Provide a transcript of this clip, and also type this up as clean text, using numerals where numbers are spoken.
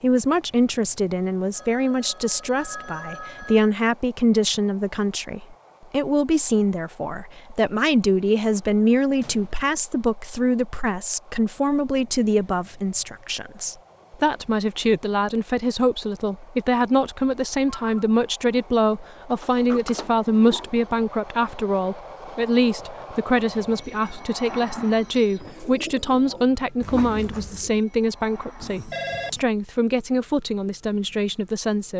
He was much interested in and was very much distressed by the unhappy condition of the country. It will be seen, therefore, that my duty has been merely to pass the book through the press conformably to the above instructions. That might have cheered the lad and fed his hopes a little, if there had not come at the same time the much-dreaded blow of finding that his father must be a bankrupt after all. At least, the creditors must be asked to take less than their due, which to Tom's untechnical mind was the same thing as bankruptcy. Strength from getting a footing on this demonstration of the census